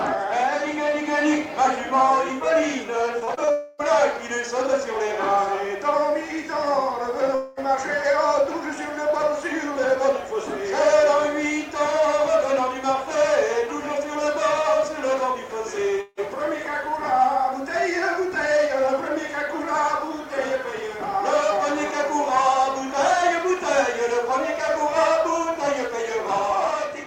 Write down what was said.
(no speech)